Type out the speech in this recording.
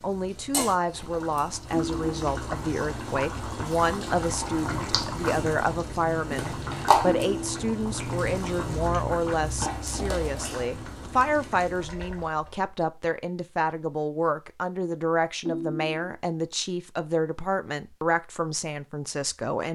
Only 2 lives were lost as a result of the earthquake, one of a student, the other of a fireman, but 8 students were injured more or less seriously. Firefighters, meanwhile, kept up their indefatigable work under the direction of the mayor and the chief of their department, direct from San Francisco, and